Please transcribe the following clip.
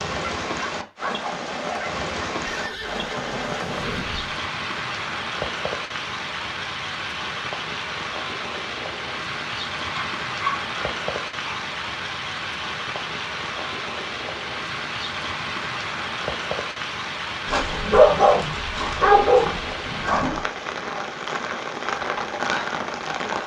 (no speech)